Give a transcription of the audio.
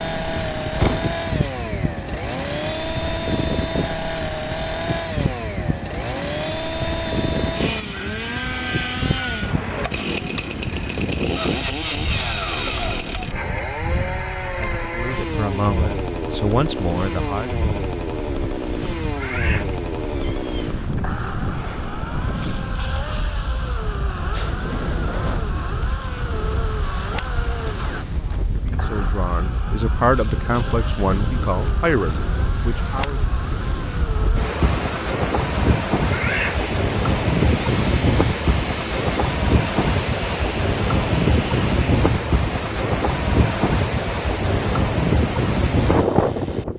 Leave it for a moment. So once more, the heart so drawn is a part of the complex one we call iron, which powers